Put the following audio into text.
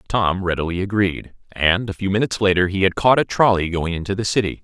Tom readily agreed, and a few minutes later he had caught a trolley going into the city.